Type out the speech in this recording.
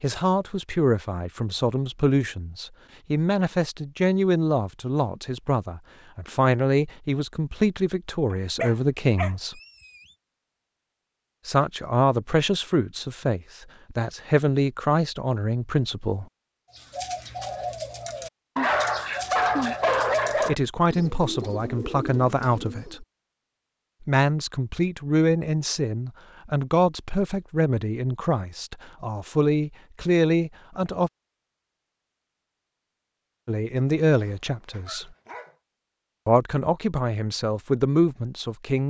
His heart was purified from Sodom's pollutions. He manifested genuine love to Lot, his brother, and finally he was completely victorious over the kings. Such are the precious fruits of faith, that heavenly Christ-honoring principle. It is quite impossible I can pluck another out of it. Man's complete ruin in sin and God's perfect remedy in Christ are fully, clearly, and often in the earlier chapters. God can occupy himself with the movements of kings